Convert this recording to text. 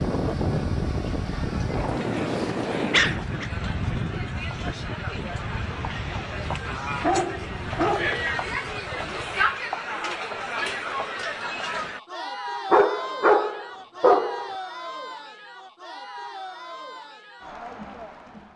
(no speech)